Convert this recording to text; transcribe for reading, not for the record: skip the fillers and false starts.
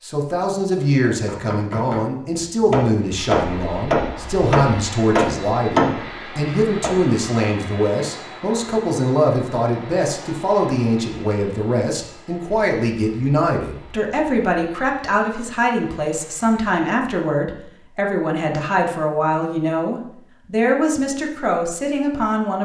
So thousands of years have come and gone, and still the moon is shining on, still Hymen's torch is lighted. And hitherto in this land of the West, most couples in love have thought it best to follow the ancient way of the rest and quietly get united. After everybody crept out of his hiding place sometime afterward, everyone had to hide for a while, you know, there was Mr. Crow sitting upon one